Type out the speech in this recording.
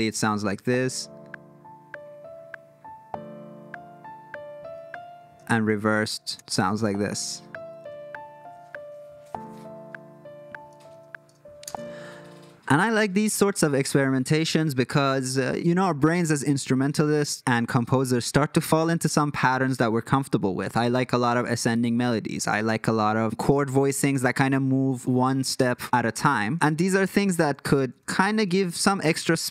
It sounds like this. And reversed sounds like this. And I like these sorts of experimentations because, you know, our brains as instrumentalists and composers start to fall into some patterns that we're comfortable with. I like a lot of ascending melodies. I like a lot of chord voicings that kind of move one step at a time. And these are things that could kind of give some extra